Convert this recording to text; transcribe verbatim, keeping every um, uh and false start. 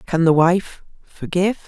Can the wife forgive?